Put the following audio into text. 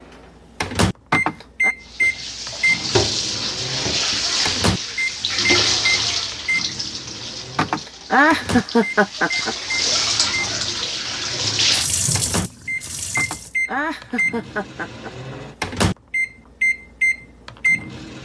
Ah.